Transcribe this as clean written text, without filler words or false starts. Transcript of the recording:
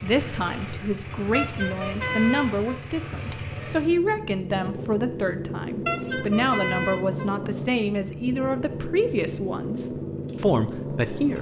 This time, to his great annoyance, the number was different, so he reckoned them for the third time. But now the number was not the same as either of the previous ones. Form, but here